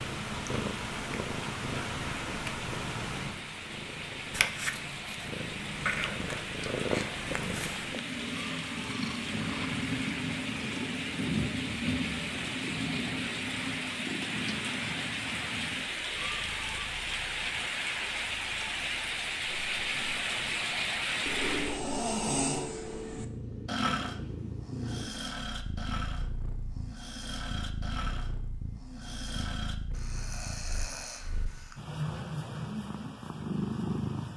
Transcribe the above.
(no speech)